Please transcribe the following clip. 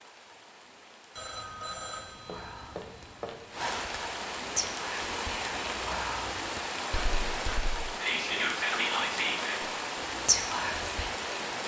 (no speech)